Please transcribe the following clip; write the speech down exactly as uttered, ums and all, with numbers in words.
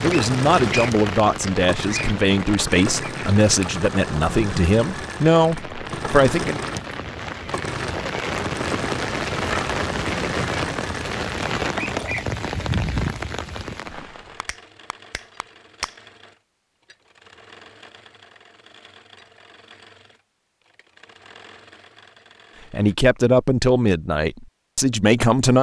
It was not a jumble of dots and dashes conveying through space a message that meant nothing to him. No, for I think it... and he kept it up until midnight. Message may come tonight.